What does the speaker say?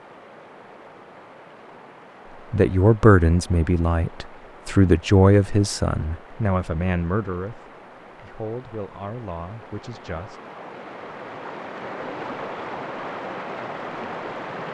that your burdens may be light, through the joy of his Son. Now if a man murdereth, behold, will our law, which is just,